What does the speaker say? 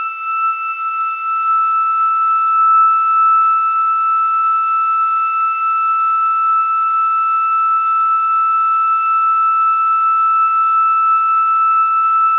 (no speech)